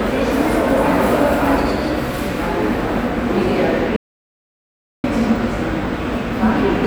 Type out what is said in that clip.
(no speech)